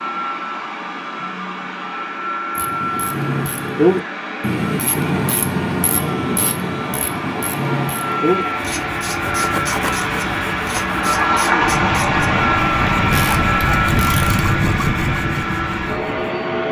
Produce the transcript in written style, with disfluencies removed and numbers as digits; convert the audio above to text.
(no speech)